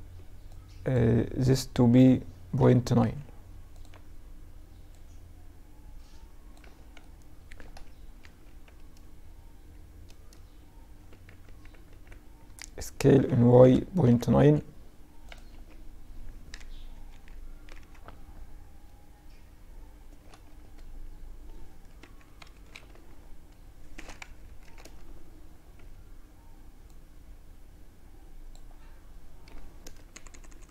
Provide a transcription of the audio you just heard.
this to be 0.9. scale in y 0.9.